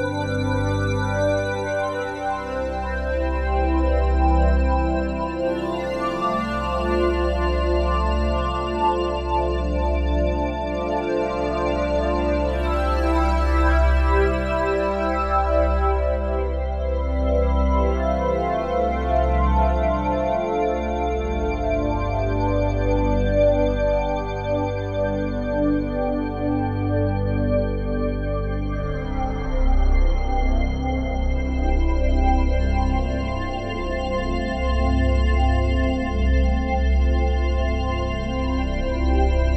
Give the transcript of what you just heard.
(no speech)